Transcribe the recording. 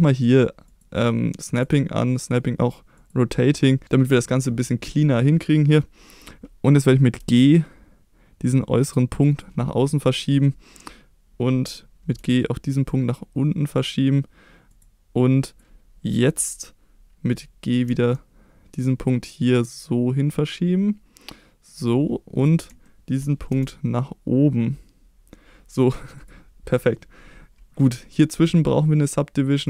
mal hier Snapping an, Snapping auch Rotating, damit wir das Ganze ein bisschen cleaner hinkriegen hier. Und jetzt werde ich mit G diesen äußeren Punkt nach außen verschieben und mit G auch diesen Punkt nach unten verschieben und jetzt mit G wieder diesen Punkt hier so hin verschieben. So, und diesen Punkt nach oben. So, perfekt. Gut, hier zwischen brauchen wir eine Subdivision.